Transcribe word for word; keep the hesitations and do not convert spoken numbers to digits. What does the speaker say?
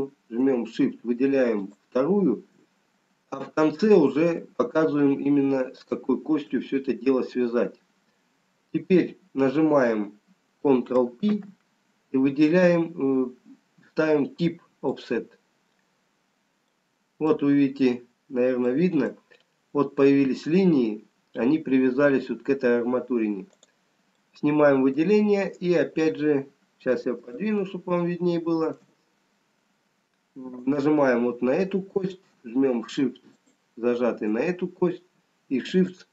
жмем Shift, выделяем вторую, а в конце уже показываем именно с какой костью все это дело связать. Теперь нажимаем контрол пи и выделяем, ставим тип Offset. Вот вы видите, наверное, видно, вот появились линии, они привязались вот к этой арматурине. Снимаем выделение и опять же, сейчас я подвину, чтобы вам виднее было. Нажимаем вот на эту кость, жмем Shift зажатый на эту кость и Shift